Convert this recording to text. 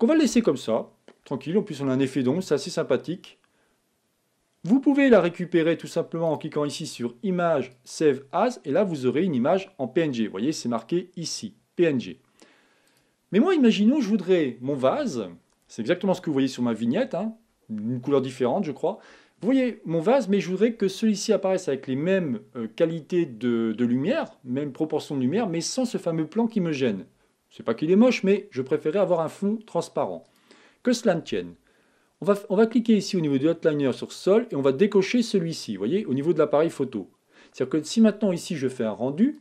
qu'on va laisser comme ça, tranquille. En plus, on a un effet d'ombre, c'est assez sympathique. Vous pouvez la récupérer tout simplement en cliquant ici sur Image, Save As, et là, vous aurez une image en PNG. Vous voyez, c'est marqué ici, PNG. Mais moi, imaginons, je voudrais mon vase, c'est exactement ce que vous voyez sur ma vignette, hein, une couleur différente, je crois. Vous voyez mon vase, mais je voudrais que celui-ci apparaisse avec les mêmes qualités de lumière, même proportion de lumière, mais sans ce fameux plan qui me gêne. C'est pas qu'il est moche, mais je préférais avoir un fond transparent. Que cela ne tienne. On va cliquer ici au niveau du outliner sur Sol et on va décocher celui-ci, vous voyez, au niveau de l'appareil photo. C'est-à-dire que si maintenant ici je fais un rendu,